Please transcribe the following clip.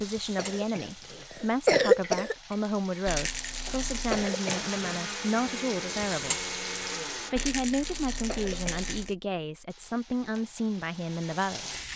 position of the enemy. Master Tucker back on the homeward road cross-examined me in a manner not at all desirable. But he had noted my confusion and eager gaze at something unseen by him in the valley.